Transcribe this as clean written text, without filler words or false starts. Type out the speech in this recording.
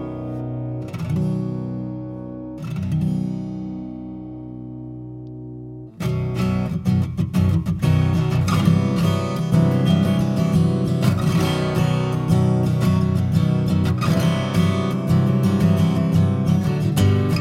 (no speech)